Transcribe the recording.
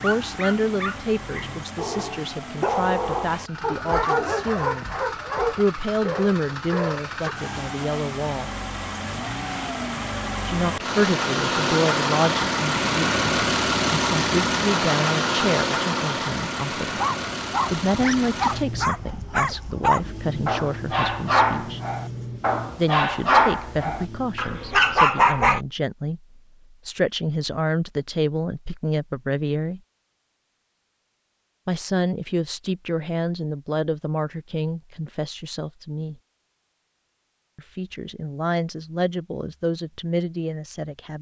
4 slender little tapers, which the sisters had contrived to fasten to the altar ceiling, threw a pale glimmer dimly reflected by the yellow wall. She knocked furtively at the door of a lodging in the cathedral, and sat rigidly down on a chair which an old man offered. "Would madame like to take something?" asked the wife, cutting short her husband's speech. "Then you should take better precautions," said the young man gently, stretching his arm to the table and picking up a breviary. "My son, if you have steeped your hands in the blood of the martyr king, confess yourself to me." Her features in lines as legible as those of timidity and ascetic habit.